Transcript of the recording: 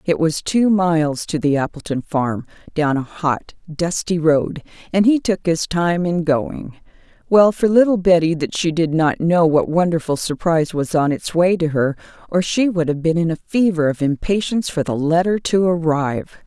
It was 2 miles to the Appleton farm, down a hot, dusty road, and he took his time in going. Well, for little Betty, that she did not know what wonderful surprise was on its way to her, or she would have been in a fever of impatience for the letter to arrive.